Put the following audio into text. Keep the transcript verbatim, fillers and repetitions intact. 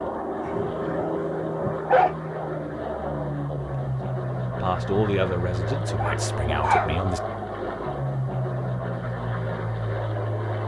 Past all the other residents who might spring out at me on this